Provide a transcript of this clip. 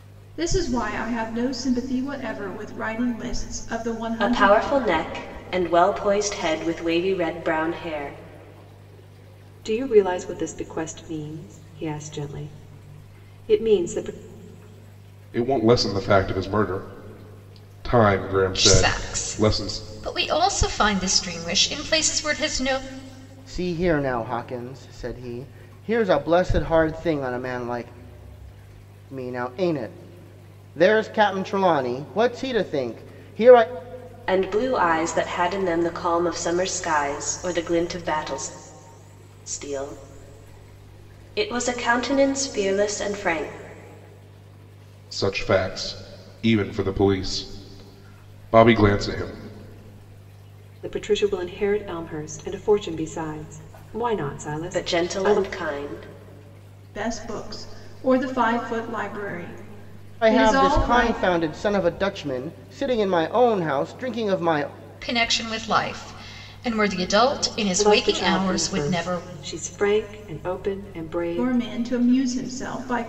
This is why I have no sympathy whatever with writing lists of the 100. A powerful neck and well-poised head with wavy red-brown hair. Do you realize what this bequest means? He asked gently. It means that... It won't lessen the fact of his murder. Time, Graham said, facts. Lessens. But we also find this dream wish in places where it has no... See here now, Hawkins, said he. Here's a blessed hard thing on a man like me now, ain't it? There's Captain Trelawney. What's he to think? Here I... And blue eyes that had in them the calm of summer skies or the glint of battle steel. It was a countenance fearless and frank. Such facts, even for the police. Bobby glanced at him. That Patricia will inherit Elmhurst and a fortune besides. Why not, Silas? But gentle and kind. Best books, or the 5-foot library. I have this confounded son of a Dutchman sitting in my own house drinking of my connection with life, and where the adult in his waking hours would never... She's frank and open and brave. For a man to amuse himself by